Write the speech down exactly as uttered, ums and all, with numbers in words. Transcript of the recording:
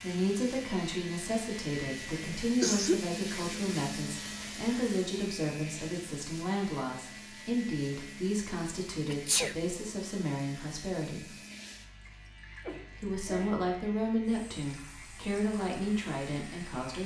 The needs of the country necessitated the continuation of agricultural methods and the rigid observance of existing land laws. Indeed, these constituted the basis of Sumerian prosperity. He was somewhat like the Roman Neptune, carried a lightning trident and caused a